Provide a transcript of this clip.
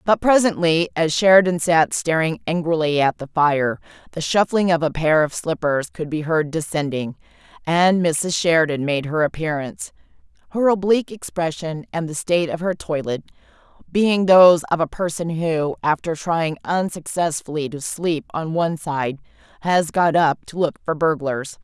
But presently, as Sheridan sat staring angrily at the fire, the shuffling of a pair of slippers could be heard descending, and Mrs. Sheridan made her appearance. Her oblique expression and the state of her toilet being those of a person who, after trying unsuccessfully to sleep on one side, has got up to look for burglars.